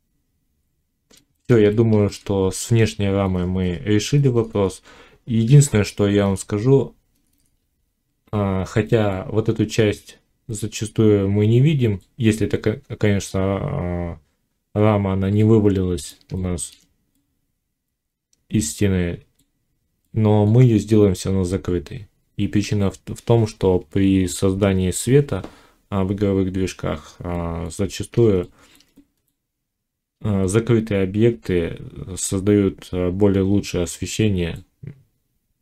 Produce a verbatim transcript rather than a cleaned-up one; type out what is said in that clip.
Все, я думаю, что с внешней рамой мы решили вопрос. Единственное, что я вам скажу, хотя вот эту часть зачастую мы не видим, если это, конечно, рама, она не вывалилась у нас из стены, но мы ее сделаем все равно закрытой. И причина в, в том, что при создании света в игровых движках зачастую закрытые объекты создают более лучшее освещение